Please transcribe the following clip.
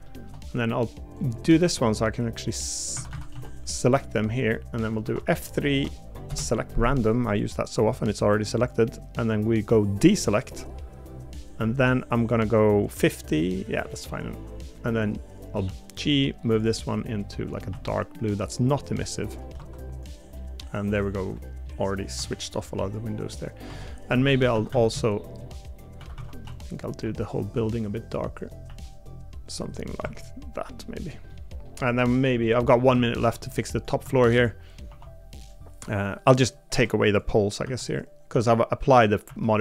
And then I'll do this one so I can actually select them here. And then we'll do F3, select random. I use that so often, it's already selected. And then we go deselect. And then I'm gonna go 50. Yeah, that's fine. And then I'll G, move this one into like a dark blue that's not emissive. And there we go, already switched off a lot of the windows there. And maybe I'll also, I think I'll do the whole building a bit darker. Something like that maybe. And then maybe I've got 1 minute left to fix the top floor here. I'll just take away the poles, I guess, here, because I've applied the